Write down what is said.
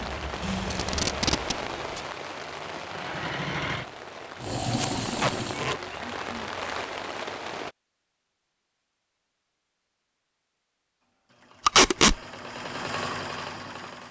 (no speech)